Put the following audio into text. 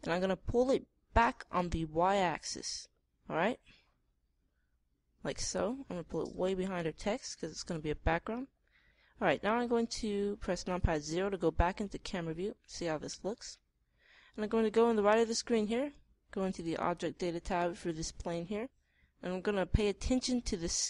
and I'm going to pull it back on the y-axis. Alright? Like so. I'm going to pull it way behind our text because it's going to be a background. Alright, now I'm going to press numpad 0 to go back into camera view, see how this looks. And I'm going to go on the right of the screen here, go into the object data tab for this plane here, and I'm going to pay attention to this